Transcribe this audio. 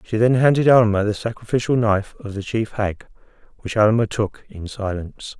She then handed Alma the sacrificial knife of the chief hag, which Alma took in silence.